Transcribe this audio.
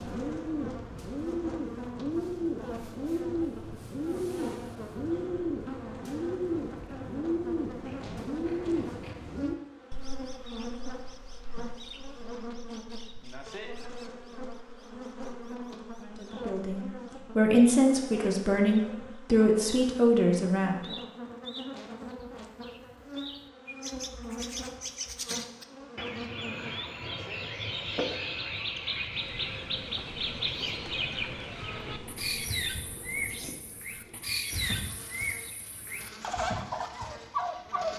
Where incense which was burning threw its sweet odors around.